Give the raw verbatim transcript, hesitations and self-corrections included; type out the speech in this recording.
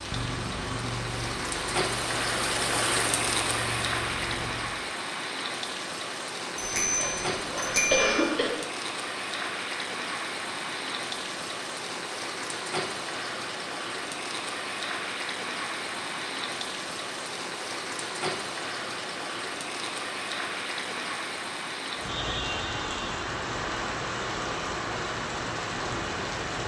(no speech)